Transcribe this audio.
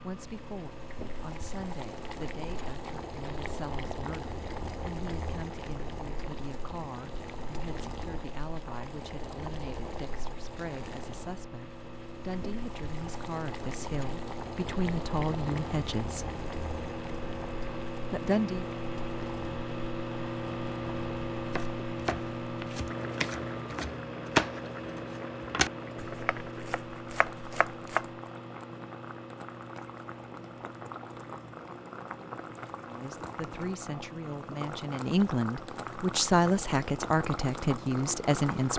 Once before, on Sunday, the day after Andy Sellers' murder, when he had come to interview Lydia Carr and had secured the alibi which had eliminated Dexter Sprague as a suspect, Dundee had driven his car up this hill between the tall yew hedges. But Dundee... the 3-century-old mansion in England, which Silas Hackett's architect had used as an inspiration.